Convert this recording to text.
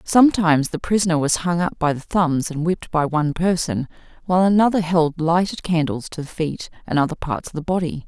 Sometimes the prisoner was hung up by the thumbs and whipped by one person, while another held lighted candles to the feet and other parts of the body.